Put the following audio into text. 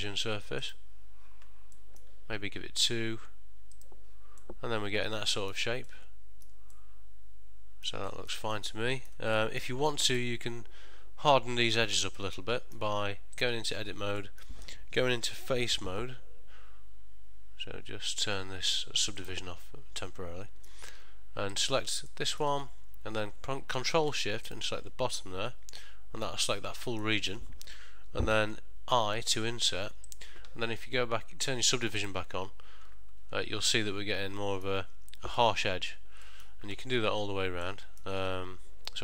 surface. Maybe give it 2, and then we're getting that sort of shape. So that looks fine to me. If you want to, you can harden these edges up a little bit by going into edit mode, going into face mode. So just turn this subdivision off temporarily, and select this one, and then Control Shift and select the bottom there, and that'll select that full region, and then I to insert, and then if you go back, turn your subdivision back on, you'll see that we're getting more of a harsh edge, and you can do that all the way around. So